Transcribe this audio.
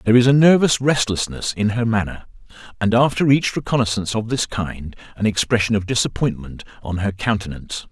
There is a nervous restlessness in her manner, and after each reconnaissance of this kind, an expression of disappointment on her countenance.